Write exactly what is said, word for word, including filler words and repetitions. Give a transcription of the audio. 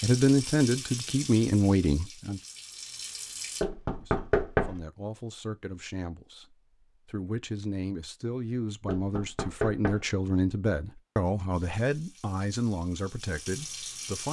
It had been intended to keep me in waiting from that awful circuit of shambles, through which his name is still used by mothers to frighten their children into bed. Show how the head, eyes, and lungs are protected. The